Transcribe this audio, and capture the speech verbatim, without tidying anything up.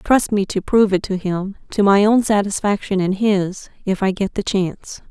Trust me to prove it to him, to my own satisfaction and his, if I get the chance.